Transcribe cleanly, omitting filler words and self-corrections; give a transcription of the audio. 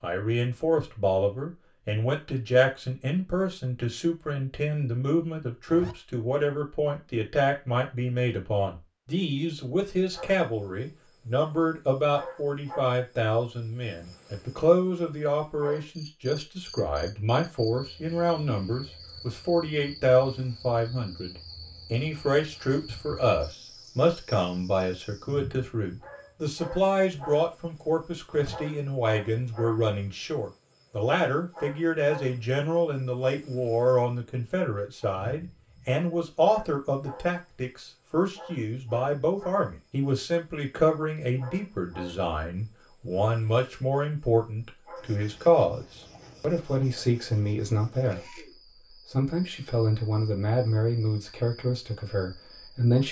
I reinforced Bolivar, and went to Jackson in person to superintend the movement of troops to whatever point the attack might be made upon. These, with his cavalry, numbered about 45,000 men. At the close of the operations just described, my force, in round numbers, was 48,500. Any fresh troops for us must come by a circuitous route. The supplies brought from Corpus Christi in wagons were running short. The latter figured as a general in the late war on the Confederate side, and was author of the tactics first used by both armies. He was simply covering a deeper design, one much more important to his cause. What if what he seeks in me is not there? Sometimes she fell into one of the mad, merry moods characteristic of her, and then she